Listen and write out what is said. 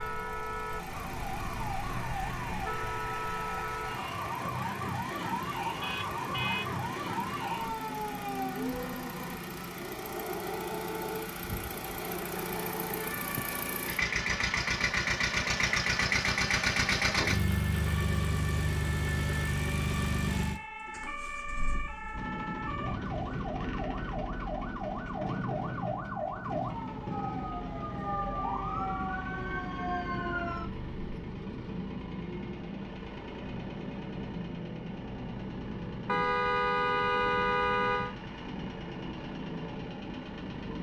(no speech)